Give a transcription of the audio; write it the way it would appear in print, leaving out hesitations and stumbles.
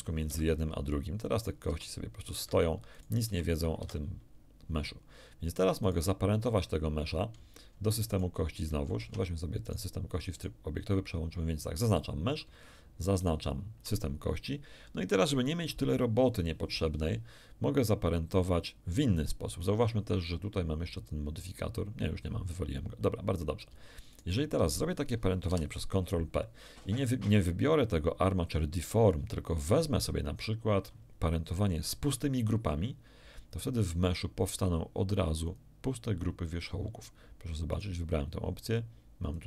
między jednym a drugim. Teraz te kości sobie po prostu stoją, nic nie wiedzą o tym meszu. Więc teraz mogę zaparentować tego mesza do systemu kości znowuż. Weźmy sobie ten system kości w tryb obiektowy, przełączymy, więc tak, zaznaczam mesh, zaznaczam system kości. No i teraz, żeby nie mieć tyle roboty niepotrzebnej, mogę zaparentować w inny sposób. Zauważmy też, że tutaj mam jeszcze ten modyfikator. Nie, już nie mam, wywaliłem go. Dobra, bardzo dobrze. Jeżeli teraz zrobię takie parentowanie przez Ctrl+P i nie wybiorę tego Armature Deform, tylko wezmę sobie na przykład parentowanie z pustymi grupami, to wtedy w meszu powstaną od razu puste grupy wierzchołków. Proszę zobaczyć, wybrałem tę opcję, mam tu